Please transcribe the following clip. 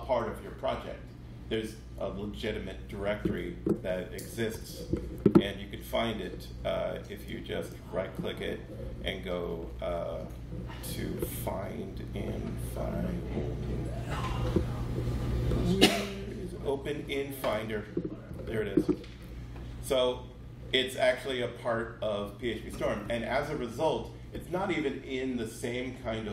part of your project. There's a legitimate directory that exists, and you can find it if you just right-click it and go to Find in File. Open in Finder. There it is. So it's actually a part of PHP Storm, and as a result, it's not even in the same kind of